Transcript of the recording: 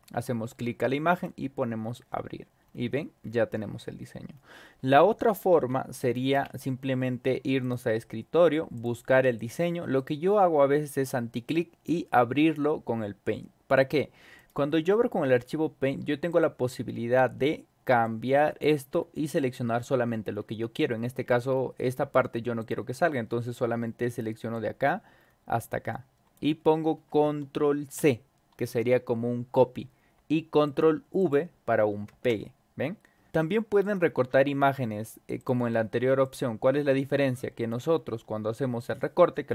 Hacemos clic a la imagen y ponemos abrir. Y ven, ya tenemos el diseño. La otra forma sería simplemente irnos a escritorio, buscar el diseño. Lo que yo hago a veces es anticlic y abrirlo con el Paint. ¿Para qué? Cuando yo abro con el archivo Paint, yo tengo la posibilidad de cambiar esto y seleccionar solamente lo que yo quiero. En este caso, esta parte yo no quiero que salga, entonces solamente selecciono de acá hasta acá. Y pongo Control C, que sería como un copy. Y Control V para un pegue. ¿Ven? También pueden recortar imágenes como en la anterior opción. ¿Cuál es la diferencia? Que nosotros cuando hacemos el recorte, que